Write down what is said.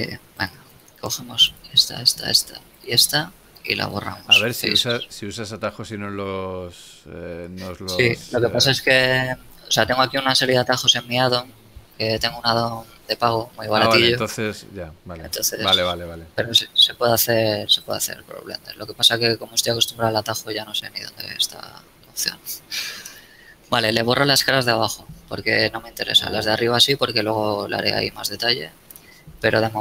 Venga, cogemos esta y esta y la borramos. A ver si usas atajos y no los... Sí, lo que pasa es que... O sea, tengo aquí una serie de atajos en mi addon, que tengo un addon de pago muy baratillo. Vale, entonces, ya, vale. Entonces, vale. Pero sí, se puede hacer por Blender. Lo que pasa que como estoy acostumbrado al atajo ya no sé ni dónde está la opción. Vale, le borro las caras de abajo, porque no me interesa. Las de arriba sí, porque luego le haré ahí más detalle. Pero de